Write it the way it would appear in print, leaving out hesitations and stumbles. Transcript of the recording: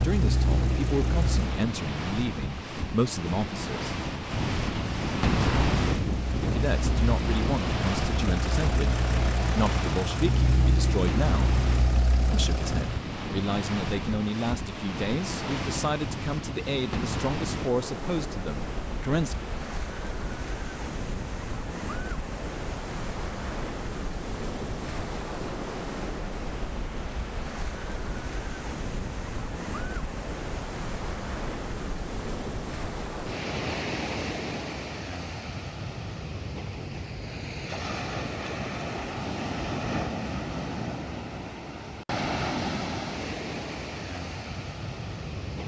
During this tunnel, people were constantly entering and leaving, most of them officers. The cadets do not really want the Constituent Assembly. Not that the Bolsheviki can be destroyed now. He shook his head. Realizing that they can only last a few days, we've decided to come to the aid of the strongest force opposed to them, Kerensky.